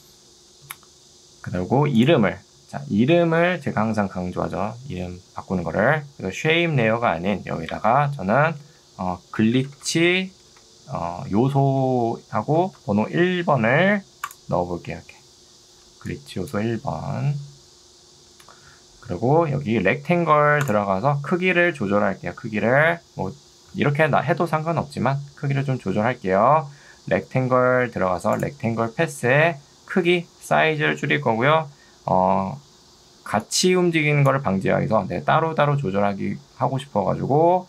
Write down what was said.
그리고 이름을 제가 항상 강조하죠. 이름 바꾸는 거를. 그래서 쉐입 레이어가 아닌 여기다가 저는 글리치 요소하고 번호 1번을 넣어볼게요. 이렇게 글리치 요소 1번. 그리고 여기 렉탱글 들어가서 크기를 조절할게요. 크기를 뭐 이렇게 해도 상관없지만 크기를 좀 조절할게요. 렉탱글 들어가서 렉탱글 패스에 크기 사이즈를 줄일 거고요. 같이 움직이는 거를 방지하기 위해서 따로따로 조절하기 하고 싶어가지고